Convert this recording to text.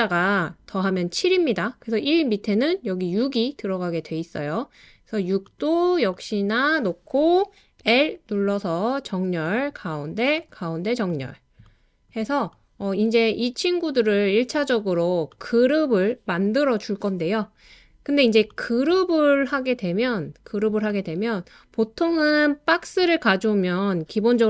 6에다가 더하면 7입니다. 그래서 1 밑에는 여기 6이 들어가게 돼 있어요. 그래서 6도 역시나 놓고 L 눌러서 정렬, 가운데 정렬 해서 이제 이 친구들을 1차적으로 그룹을 만들어 줄 건데요. 근데 이제 그룹을 하게 되면 보통은 박스를 가져오면 기본적으로